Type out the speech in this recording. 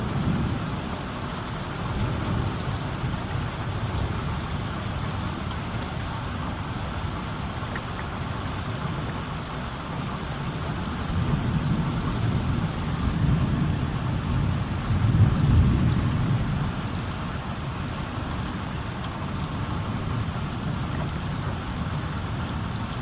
(no speech)